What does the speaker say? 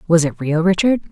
Was it real, Richard?